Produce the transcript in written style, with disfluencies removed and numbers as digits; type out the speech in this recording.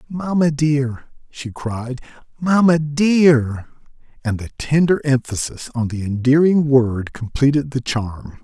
"Mama dear," she cried, "Mama dear." And the tender emphasis on the endearing word completed the charm.